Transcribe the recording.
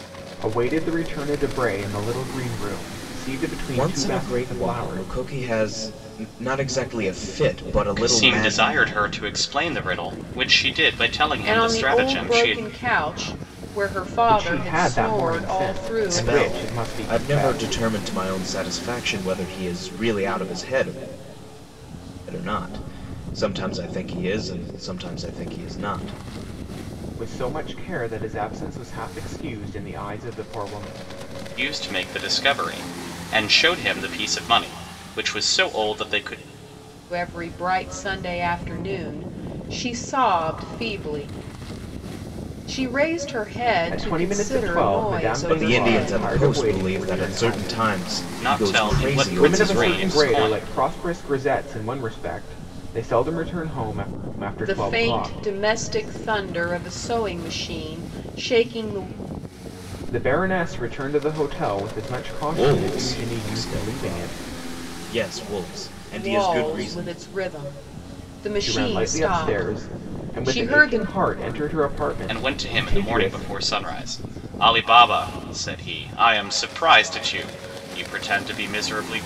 Awaited the return of Debray in the little green room, seated between once two great flowers. Koki has not exactly a fit, but a little Kasim desired her to explain the riddle, which she did by telling him the stratagem she had... And on the old broken couch, where her father had snored all through the night. I've never determined to my own satisfaction whether he is really out of his head or not. Sometimes I think he is, and sometimes I think he is not. With so much care that his absence was half excused in the eyes of the poor woman. Used to make the discovery, and showed him the piece of money, which was so old that they could... Every bright Sunday afternoon, she sobbed feebly. She raised her head to consider a noise. But the Indians at the post believe that at certain times he goes crazy. Women of a certain grade are like prosperous grisettes in one respect. They seldom return home after 12 o'clock. The faint domestic thunder of a sewing machine shaking the... The Baroness returned to the hotel with as much caution as Eugenie used in leaving it. Yes, wolves. And he has good reason. With its rhythm. The machine she ran lightly upstairs, and with an aching heart entered her apartment. And went to him in the morning before sunrise. Ali Baba, said he, I am surprised at you. You pretend to be miserably